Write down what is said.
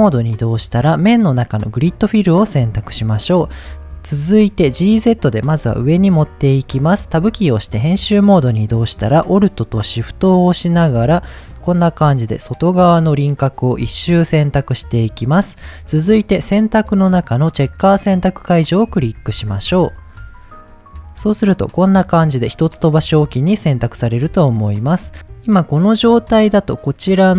モードに移動したら面の中のグリッドフィルを選択しましょう。続いて GZ でまずは上に持っていきます。タブキーを押して編集モードに移動したら Alt と Shift を押しながらこんな感じで外側の輪郭を一周選択していきます。続いて選択の中のチェッカー選択解除をクリックしましょう。そうするとこんな感じで一つ飛ばし置きに選択されると思います。今この状態だとこちら